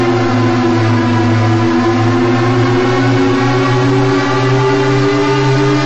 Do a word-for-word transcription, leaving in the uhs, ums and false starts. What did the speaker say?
(no speech)